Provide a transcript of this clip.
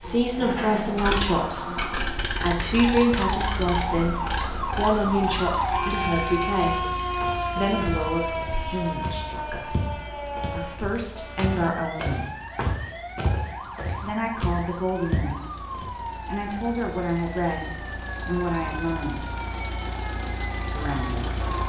Season and fry some lamb chops. Add 2 green peppers sliced thin, 1 onion chopped and a herb bouquet. Then blow up Hinge-Struckers, our first and our only. Then I called the Golden Woman, and I told her what I had read and what I had learned around this.